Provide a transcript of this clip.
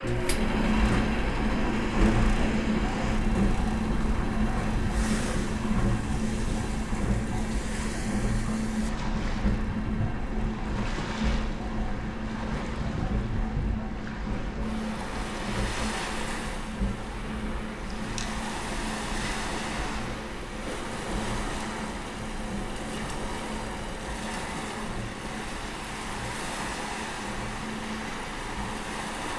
(no speech)